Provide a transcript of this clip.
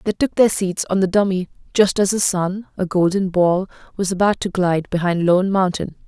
They took their seats on the dummy just as the sun, a golden ball, was about to glide behind Lone Mountain.